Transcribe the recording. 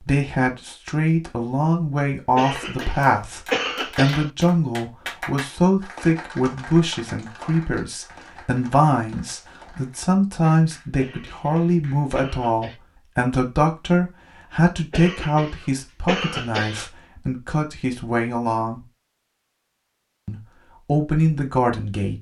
They had strayed a long way off the path, and the jungle was so thick with bushes and creepers and vines that sometimes they could hardly move at all, and the doctor had to take out his pocket knife and cut his way along, opening the garden gate.